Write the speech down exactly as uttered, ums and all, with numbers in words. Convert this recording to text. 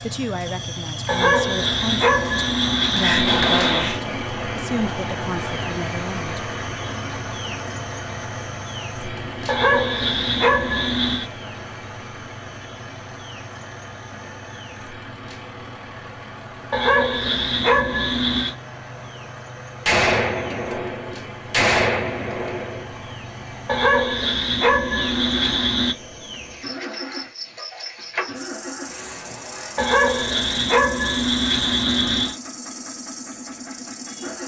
The two I recognized were in a sort of conflict, that, at all events, assumed that the conflict would never end.